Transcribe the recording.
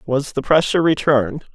Was the pressure returned?